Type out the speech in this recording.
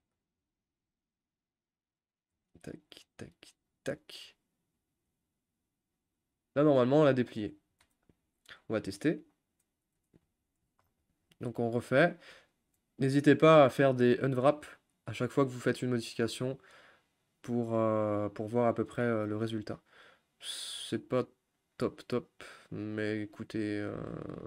Tac, tac, tac. Là, normalement, on l'a déplié. On va tester. Donc, on refait. N'hésitez pas à faire des unwrap à chaque fois que vous faites une modification pour voir à peu près le résultat. C'est pas top, mais écoutez,